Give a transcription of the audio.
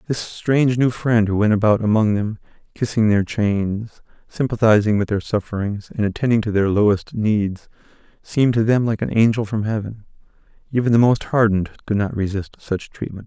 this strange new friend who went about among them, kissing their chains, sympathizing with their sufferings, and attending to their lowest needs, seemed to them like an angel from heaven. Even the most hardened could not resist such treatment.